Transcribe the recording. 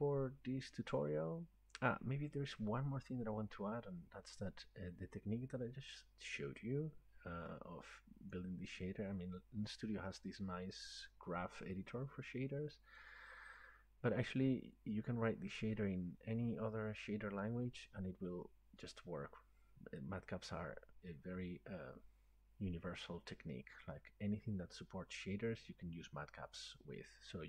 for this tutorial. Maybe there's one more thing that I want to add, and that's that the technique that I just showed you of building the shader. I mean, Studio has this nice graph editor for shaders, but actually you can write the shader in any other shader language and it will just work. Matcaps are a very universal technique. Like anything that supports shaders, you can use matcaps with. So